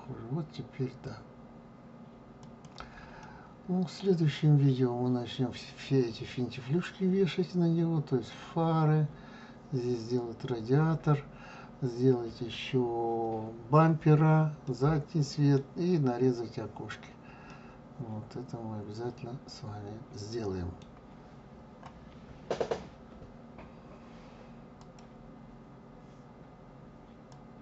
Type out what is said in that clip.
Вот теперь да. Ну, в следующем видео мы начнем все эти финтифлюшки вешать на него, то есть фары, здесь сделать радиатор, сделать еще бампера, задний свет и нарезать окошки. Вот это мы обязательно с вами сделаем.